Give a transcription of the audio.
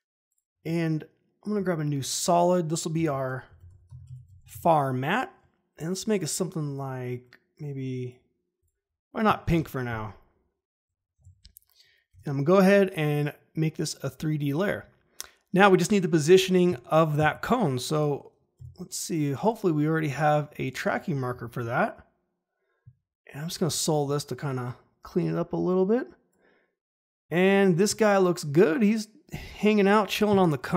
And I'm going to grab a new solid. This will be our far mat. And let's make it something like maybe, why not pink for now? And I'm going to go ahead and make this a 3D layer. Now we just need the positioning of that cone. So let's see, hopefully we already have a tracking marker for that. And I'm just going to sol this to kind of clean it up a little bit. And this guy looks good. He's hanging out, chilling on the cone.